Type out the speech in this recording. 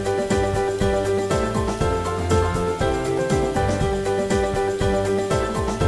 (no speech)